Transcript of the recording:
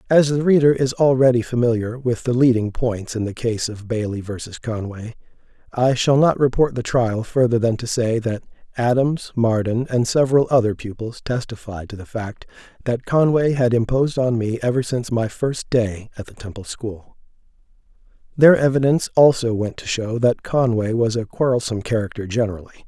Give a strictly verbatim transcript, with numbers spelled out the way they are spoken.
As the reader is already familiar with the leading points in the case of Bailey versus Conway, I shall not report the trial further than to say that Adams, Marden, and several other pupils testified to the fact that Conway had imposed on me ever since my first day at the Temple School. Their evidence also went to show that Conway was a quarrelsome character generally,